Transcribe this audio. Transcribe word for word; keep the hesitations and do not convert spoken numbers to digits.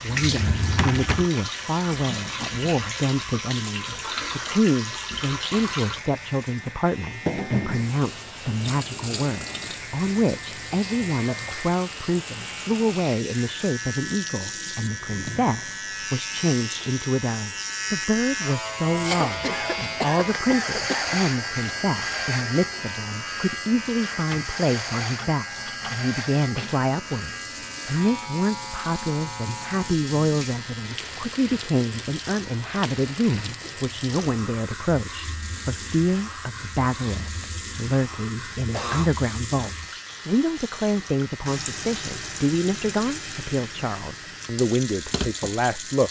One day, when the king was far away at war against his enemies, the queen went into her stepchildren's apartment and pronounced the magical word, on which every one of the twelve princes flew away in the shape of an eagle, and the princess was changed into a dove. The bird was so large that all the princes and the princess in the midst of them could easily find place on his back, and he began to fly upwards. And this once populous and happy royal residence quickly became an uninhabited room which no one dared approach, for fear of the basilisk lurking in an underground vault. "We don't declare things upon suspicion, do we, Mister Gaunt?" appealed Charles. The Windig takes a last look